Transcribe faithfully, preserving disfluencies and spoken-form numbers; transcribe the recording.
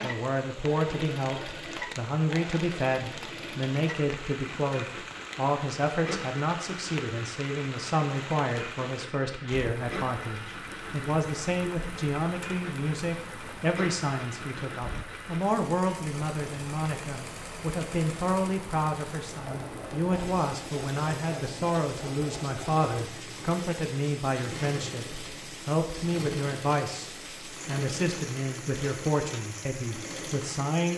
There were the poor to be helped, the hungry to be fed, the naked to be clothed. All his efforts had not succeeded in saving the sum required for his first year at Carthage. It was the same with geometry, music, every science he took up. A more worldly mother than Monica would have been thoroughly proud of her son. You it was who, when I had the sorrow to lose my father, comforted me by your friendship, helped me with your advice, and assisted me with your fortune, Etty. With sighing